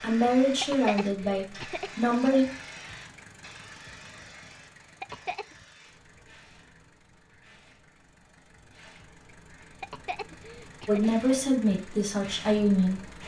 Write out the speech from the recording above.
A marriage surrounded by number. Would never submit to such a union